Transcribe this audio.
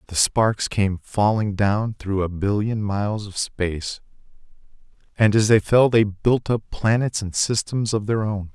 The sparks came falling down through 1 billion miles of space, and as they fell, they built up planets and systems of their own.